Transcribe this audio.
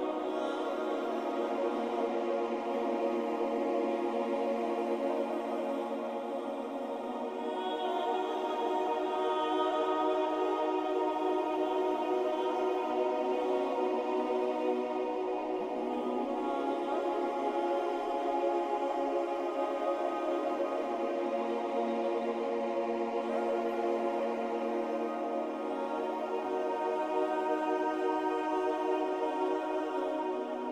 (no speech)